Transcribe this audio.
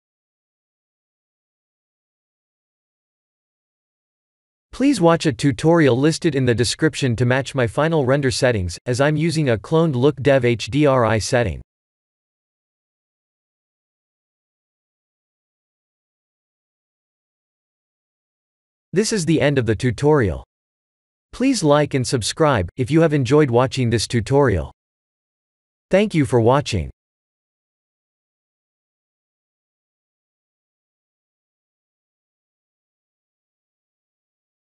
Please watch a tutorial listed in the description to match my final render settings, as I'm using a cloned Look Dev HDRI setting. This is the end of the tutorial. Please like and subscribe if you have enjoyed watching this tutorial. Thank you for watching.